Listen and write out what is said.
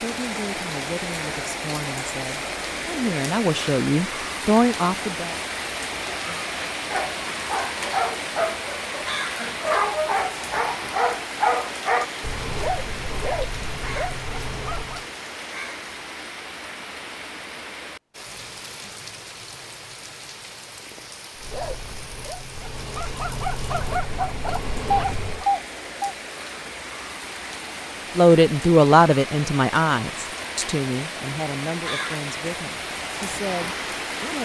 Ferdinand gave him a withering look of scorn and said, "Come here and I will show you," throwing off the bed. Loaded and threw a lot of it into my eyes to me and had a number of friends with him. He said,